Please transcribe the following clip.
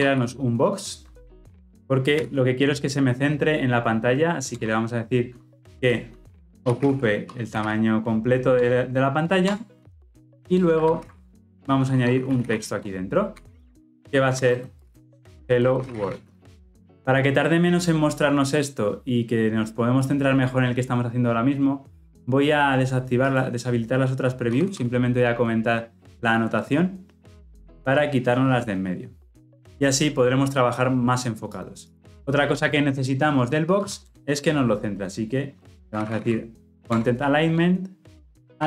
crearnos un box, porque lo que quiero es que se me centre en la pantalla, así que le vamos a decir que ocupe el tamaño completo de la pantalla y luego vamos a añadir un texto aquí dentro, que va a ser Hello World. Para que tarde menos en mostrarnos esto y que nos podamos centrar mejor en el que estamos haciendo ahora mismo, voy a deshabilitar las otras previews, simplemente voy a comentar la anotación para quitarnos las de en medio. Y así podremos trabajar más enfocados. Otra cosa que necesitamos del box es que nos lo centre, así que vamos a decir Content Alignment,